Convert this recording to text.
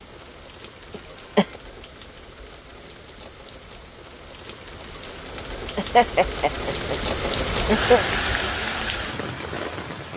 (no speech)